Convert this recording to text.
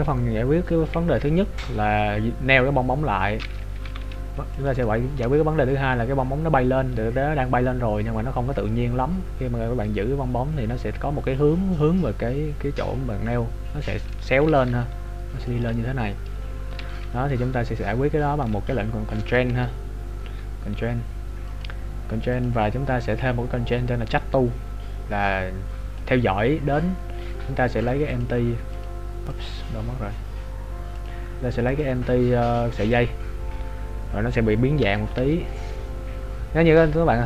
phần giải quyết cái vấn đề thứ nhất là neo cái bong bóng lại. Chúng ta sẽ giải quyết cái vấn đề thứ hai là cái bong bóng nó bay lên, thực tế nó đang bay lên rồi nhưng mà nó không có tự nhiên lắm. Khi mà các bạn giữ cái bong bóng thì nó sẽ có một cái hướng về cái chỗ bạn neo, nó sẽ xéo lên ha, nó sẽ đi lên như thế này. Đó thì chúng ta sẽ giải quyết cái đó bằng một cái lệnh constraint ha, constraint, và chúng ta sẽ thêm một cái constraint tên là chat to, là theo dõi đến. Chúng ta sẽ lấy cái empty, đâu mất rồi, chúng ta sẽ lấy cái empty sợi dây rồi nó sẽ bị biến dạng một tí. Nếu như các bạn